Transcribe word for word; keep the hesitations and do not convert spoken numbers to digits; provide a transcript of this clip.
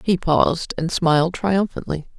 He paused and smiled triumphantly.